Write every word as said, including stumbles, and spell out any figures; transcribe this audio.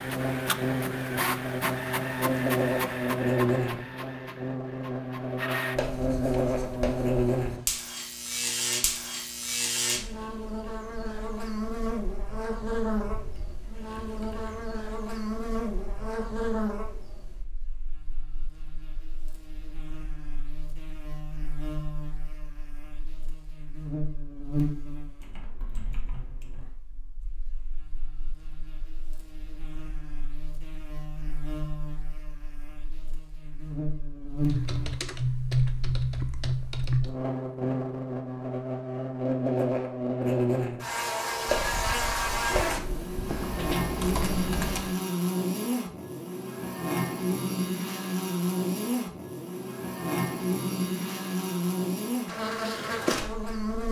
(no speech)